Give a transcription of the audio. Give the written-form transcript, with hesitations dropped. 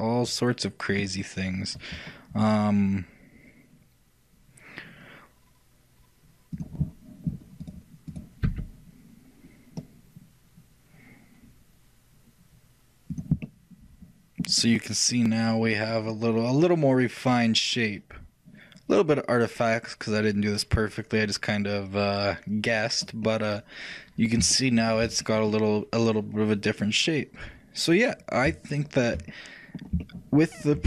all sorts of crazy things. So you can see now we have a little more refined shape. A little bit of artifacts because I didn't do this perfectly. I just kind of guessed, but you can see now it's got a little bit of a different shape. So yeah, I think that with the